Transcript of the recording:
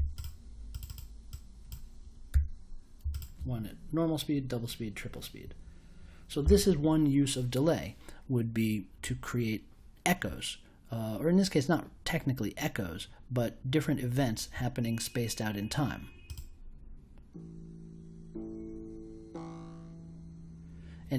One at normal speed, double speed, triple speed. So this is one use of delay, would be to create echoes, or in this case not technically echoes, but different events happening spaced out in time. And